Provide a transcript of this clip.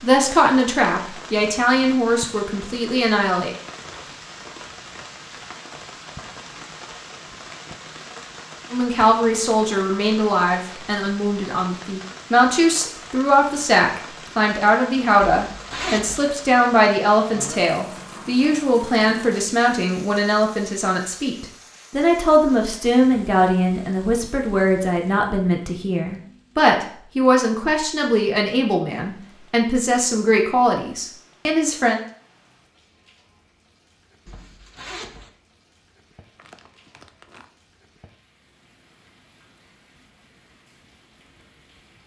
Thus caught in a trap, the Italian horse were completely annihilated. The Roman cavalry soldier remained alive and unwounded on the field. Malchus threw off the sack, climbed out of the howdah, and slipped down by the elephant's tail, the usual plan for dismounting when an elephant is on its feet. Then I told them of Stuym and Gaudian and the whispered words I had not been meant to hear. But he was unquestionably an able man, and possessed some great qualities. And his friend